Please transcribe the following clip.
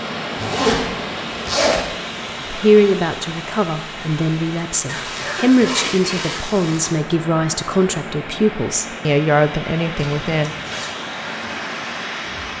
Hearing about to recover and then relapsing. Hemorrhage into the pons may give rise to contracted pupils. You're open anything within.